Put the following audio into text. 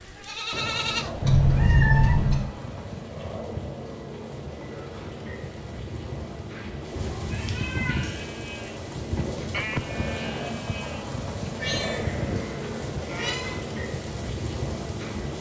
(no speech)